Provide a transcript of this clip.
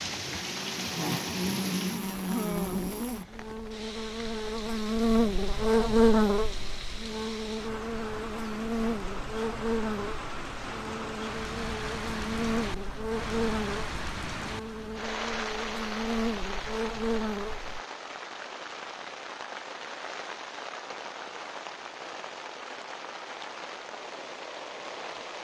(no speech)